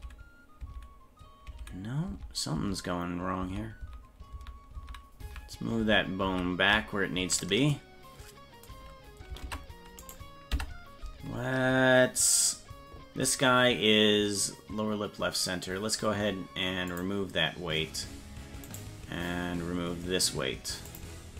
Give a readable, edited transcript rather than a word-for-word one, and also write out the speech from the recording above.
No, something's going wrong here. Let's move that bone back where it needs to be. This guy is lower lip left center. Let's go ahead and remove that weight. And remove this weight.